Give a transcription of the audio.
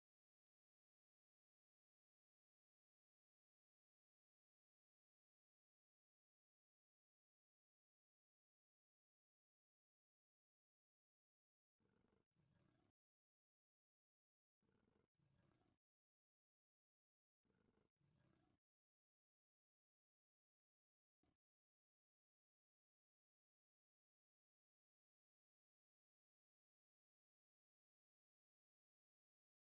(no speech)